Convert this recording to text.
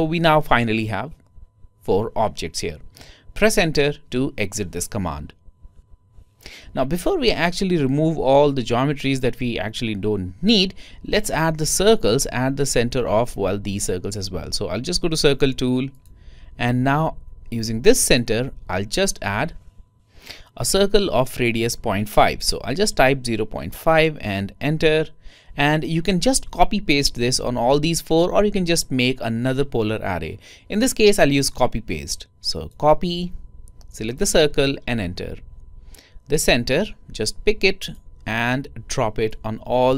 We now finally have 4 objects here. Press enter to exit this command. Now before we actually remove all the geometries that we actually don't need, let's add the circles at the center of, well, these circles as well. So I'll just go to circle tool, and now using this center I'll just add a circle of radius 0.5. So I'll just type 0.5 and enter, and you can just copy paste this on all these 4, or you can just make another polar array. In this case I'll use copy paste. So copy, select the circle and enter. The center, just pick it and drop it on all